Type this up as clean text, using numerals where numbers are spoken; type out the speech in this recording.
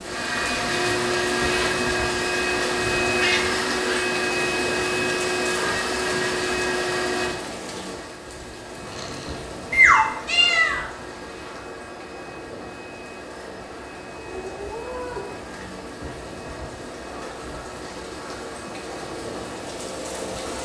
(no speech)